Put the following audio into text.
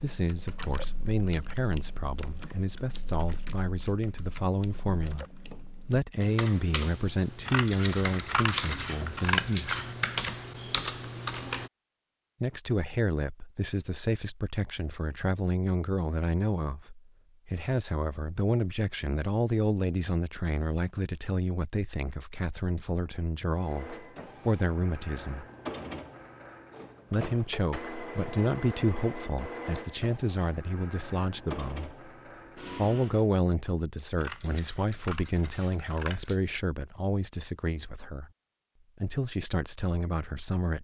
This is, of course, mainly a parent's problem, and is best solved by resorting to the following formula. Let A and B represent two young girls finishing schools in the East. Next to a hair lip, this is the safest protection for a traveling young girl that I know of. It has, however, the one objection that all the old ladies on the train are likely to tell you what they think of Catherine Fullerton Gerald, or their rheumatism. Let him choke, but do not be too hopeful, as the chances are that he will dislodge the bone. All will go well until the dessert, when his wife will begin telling how raspberry sherbet always disagrees with her, until she starts telling about her summer at